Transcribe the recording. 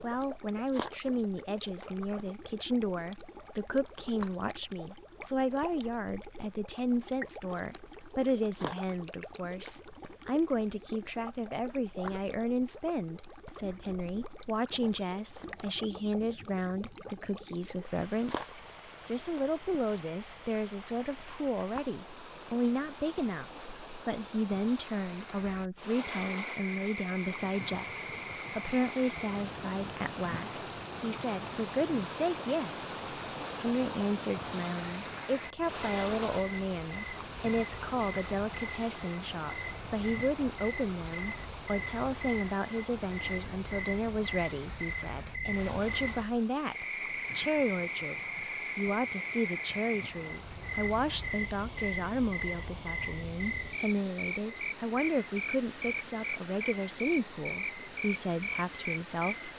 Well, when I was trimming the edges near the kitchen door, the cook came and watched me, so I got a yard at the 10-cent store, but it isn't hemmed, of course. I'm going to keep track of everything I earn and spend, said Henry, watching Jess as she handed round the cookies with reverence. Just a little below this, there is a sort of pool already, only not big enough. But he then turned around 3 times and lay down beside Jess, apparently satisfied at last. He said, "For goodness sake, yes." Henry answered, smiling. "It's kept by a little old man, and it's called a delicatessen shop." But he wouldn't open them or tell a thing about his adventures until dinner was ready, he said. And an orchard behind that. Cherry orchard. You ought to see the cherry trees. I washed the doctor's automobile this afternoon, Henry related. I wonder if we couldn't fix up a regular swimming pool, he said half to himself.